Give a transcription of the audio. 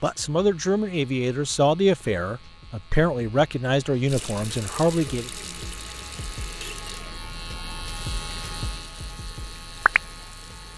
but some other German aviators saw the affair, apparently recognized our uniforms, and hardly gave it.